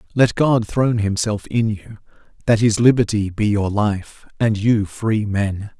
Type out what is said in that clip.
Let God throne himself in you, that his liberty be your life, and you free men.